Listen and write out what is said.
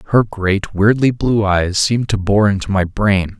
Her great, weirdly blue eyes seemed to bore into my brain.